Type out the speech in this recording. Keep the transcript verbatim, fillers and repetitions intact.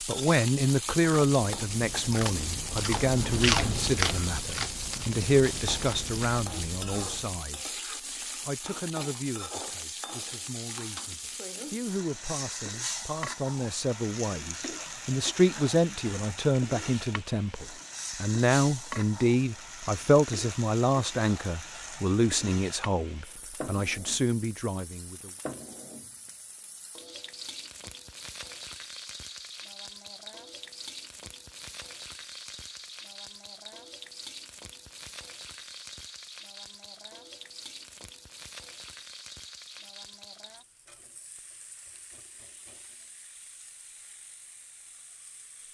But when, in the clearer light of next morning, I began to reconsider the matter, and to hear it discussed around me on all sides, I took another view of the case, which was more reasonable. Few who were passing passed on their several ways, and the street was empty when I turned back into the temple. And now, indeed, I felt as if my last anchor were loosening its hold, and I should soon be driving with the wind.